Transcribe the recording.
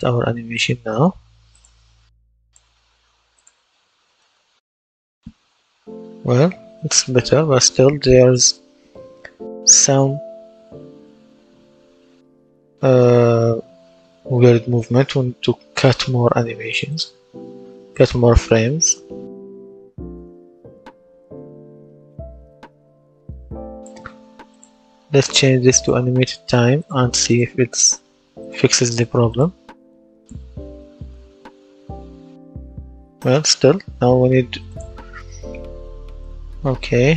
our animation now. Well, it's better, but still there's some weird movement. We need to cut more animations, cut more frames. Let's change this to animated time and see if it fixes the problem. Well, still, now we need... Okay.